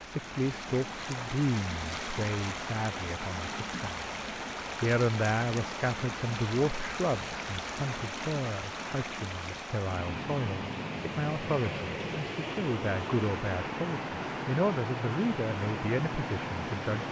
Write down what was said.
Sickly stalks of broom swayed sadly upon the quicksand. Here and there were scattered some dwarf shrubs and stunted firs crouching on the sterile soil. It may authority seems to show their good or bad qualities, in order that the reader may be in a position to judge